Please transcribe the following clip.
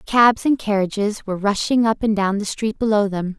Cabs and carriages were rushing up and down the street below them.